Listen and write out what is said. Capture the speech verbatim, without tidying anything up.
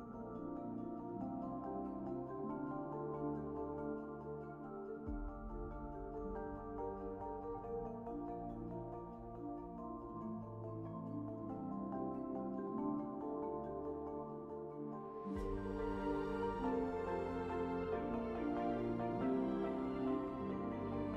(no speech)